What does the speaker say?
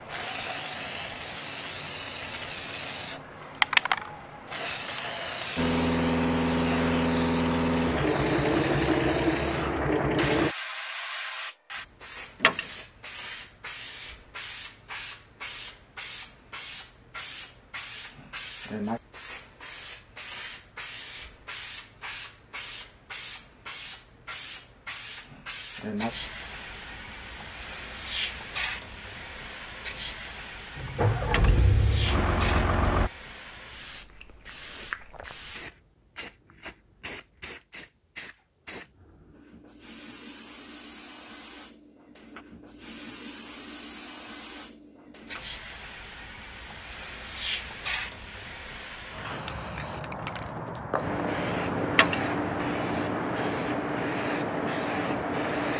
(no speech)